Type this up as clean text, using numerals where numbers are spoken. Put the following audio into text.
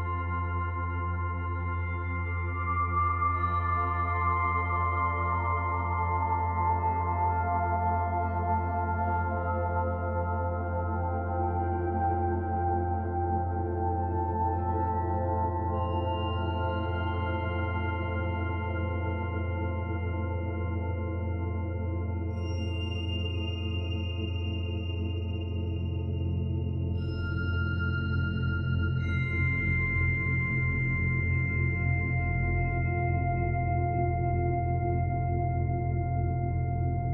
(no speech)